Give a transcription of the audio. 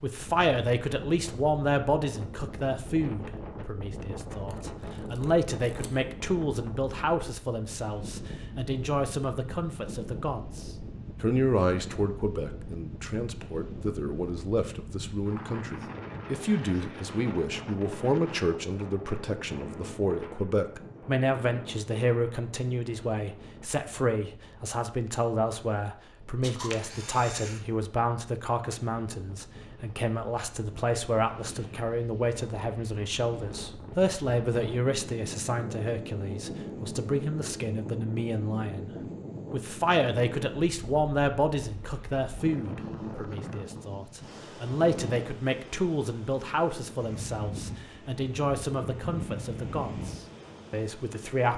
With fire, they could at least warm their bodies and cook their food, Prometheus thought, and later they could make tools and build houses for themselves and enjoy some of the comforts of the gods. Turn your eyes toward Quebec and transport thither what is left of this ruined country. If you do as we wish, we will form a church under the protection of the fort at Quebec. Many adventures the hero continued his way, set free, as has been told elsewhere. Prometheus, the Titan, who was bound to the Caucasus Mountains, and came at last to the place where Atlas stood carrying the weight of the heavens on his shoulders. First labour that Eurystheus assigned to Hercules was to bring him the skin of the Nemean lion. With fire they could at least warm their bodies and cook their food, Prometheus thought, and later they could make tools and build houses for themselves and enjoy some of the comforts of the gods. With the 3